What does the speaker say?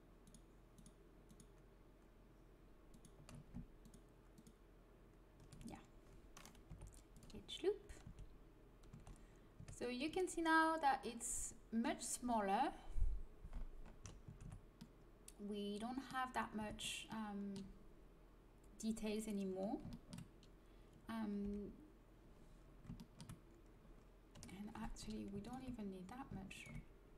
Each loop. So you can see now that it's much smaller. We don't have that much details anymore. And actually we don't even need that much